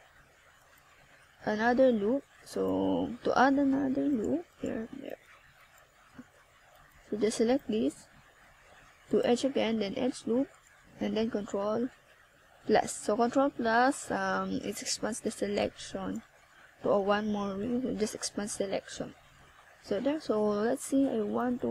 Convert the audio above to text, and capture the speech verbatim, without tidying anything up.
another loop. So to add another loop, here, there. So just select this, to edge again, then edge loop, and then control plus. So control plus, um, it expands the selection to a one more ring. So just expand selection. So there. So let's see. I want to